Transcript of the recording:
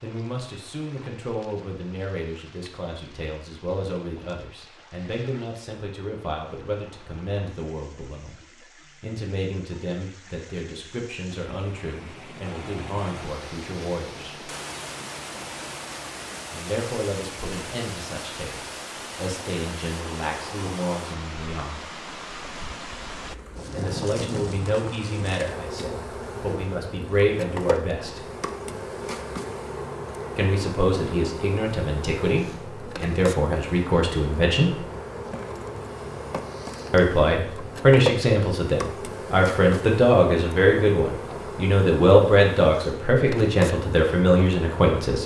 then we must assume the control over the narrators of this class of tales as well as over the others, and beg them not simply to revile, but rather to commend the world below, intimating to them that their descriptions are untrue and will do harm to our future warriors. And therefore let us put an end to such tales, lest they engender laxity of morals and beyond. And the selection will be no easy matter, I say, but we must be brave and do our best. Can we suppose that he is ignorant of antiquity, and therefore has recourse to invention? I replied, furnish examples of them. Our friend the dog is a very good one. You know that well-bred dogs are perfectly gentle to their familiars and acquaintances,